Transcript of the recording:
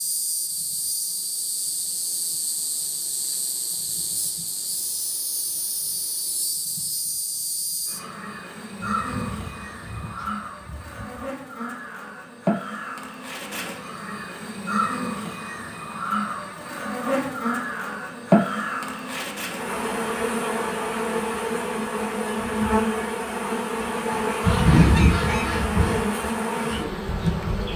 (no speech)